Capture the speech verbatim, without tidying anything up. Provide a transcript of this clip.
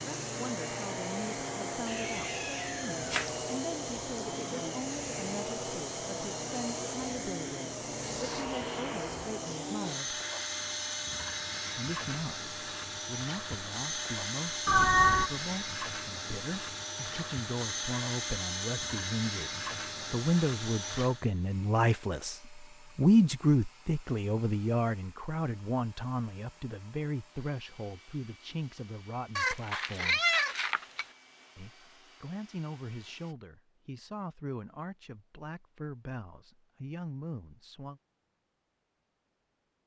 Beth wondered how the neighbor had found it out so soon, and then he said it was only another proof of his friend's high ability, which he had always greatly admired. Listen up. Would not the loss be most miserable and bitter? The kitchen door swung open on rusty hinges. The windows were broken and lifeless. Weeds grew thickly over the yard and crowded wantonly up to the very threshold through the chinks of the rotten platform. Glancing over his shoulder, he saw through an arch of black fir boughs a young moon swung